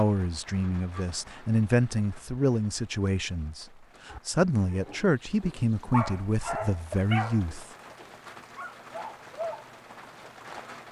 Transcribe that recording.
hours dreaming of this and inventing thrilling situations. Suddenly, at church, he became acquainted with the very youth.